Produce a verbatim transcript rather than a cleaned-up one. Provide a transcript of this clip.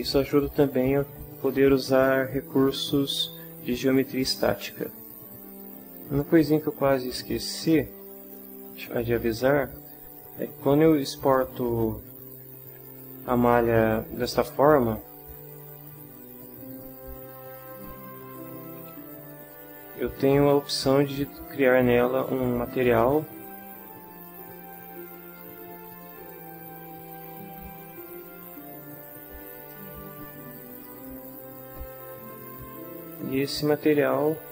Isso ajuda também a poder usar recursos de geometria estática. Uma coisinha que eu quase esqueci de avisar é que quando eu exporto a malha desta forma, eu tenho a opção de criar nela um material e esse material